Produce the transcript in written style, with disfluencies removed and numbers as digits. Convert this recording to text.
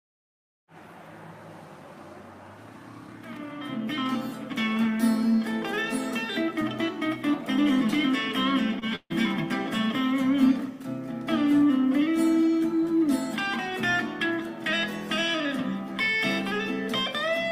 (no speech)